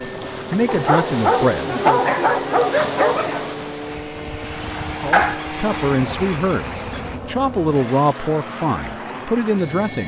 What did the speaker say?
I make a dressing with bread, so salt, pepper, and sweet herbs. Chop a little raw pork fine. Put it in the dressing.